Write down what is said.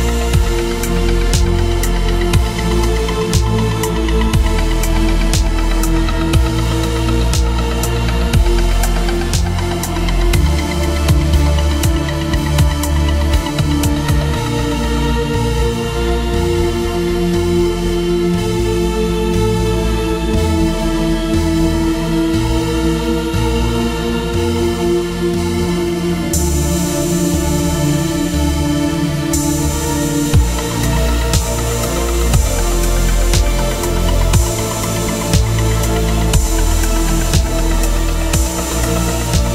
(no speech)